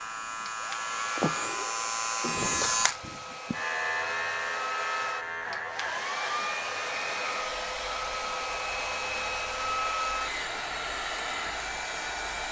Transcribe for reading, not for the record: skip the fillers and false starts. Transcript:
(no speech)